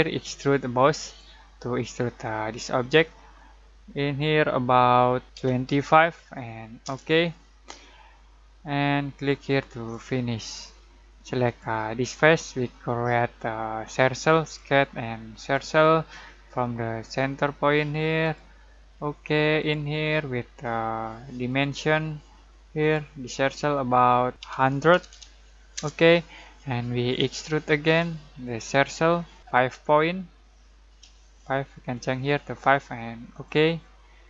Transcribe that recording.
extrude mouse to extrude this object. In here about 25 and OK, and click here to finish. Select this face. We create circle, sketch and circle from the center point here. OK, in here with dimension here, the circle about 100. OK, and we extrude again the circle 5 point. 5, we can change here to 5 and OK.